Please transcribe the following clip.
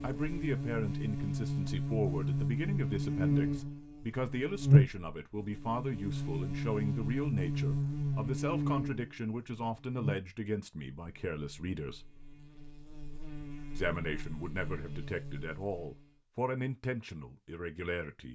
I bring the apparent inconsistency forward at the beginning of this appendix, because the illustration of it will be farther useful in showing the real nature of the self-contradiction which is often alleged against me by careless readers. Examination would never have detected at all for an intentional irregularity